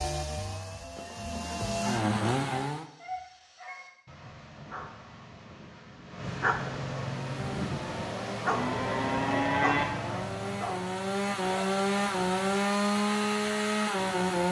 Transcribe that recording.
(no speech)